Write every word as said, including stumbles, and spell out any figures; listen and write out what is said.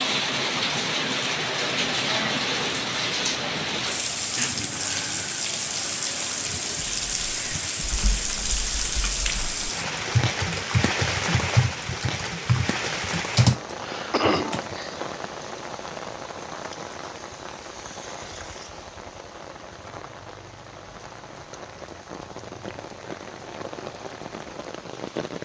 (no speech)